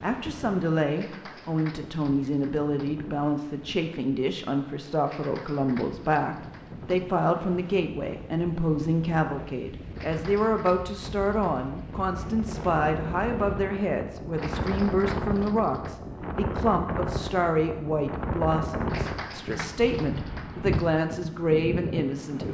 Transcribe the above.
After some delay, owing to Tony's inability to balance the chafing dish on Cristoforo Colombo's back, they filed from the gateway, an imposing cavalcade. As they were about to start on, Constance spied, high above their heads, where the stream burst from the rocks, a clump of starry white blossoms. Extra statement, with a glance as grave and innocent